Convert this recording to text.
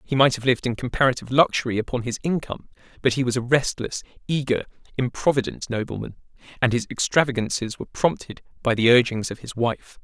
He might have lived in comparative luxury upon his income, but he was a restless, eager, improvident nobleman, and his extravagances were prompted by the urgings of his wife.